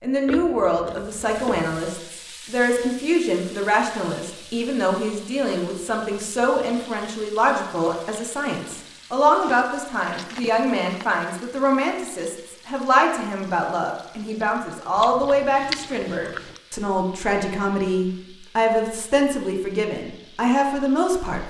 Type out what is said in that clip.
In the new world of the psychoanalysts, there is confusion for the rationalist, even though he is dealing with something so inferentially logical as a science. Along about this time, the young man finds that the romanticists have lied to him about love, and he bounces all the way back to Strindberg. It's an old tragicomedy I have ostensibly forgiven. I have for the most part